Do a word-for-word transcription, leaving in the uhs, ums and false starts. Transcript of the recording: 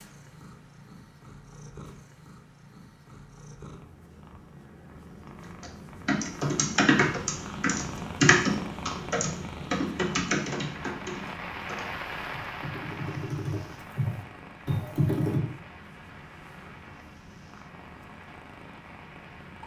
(no speech)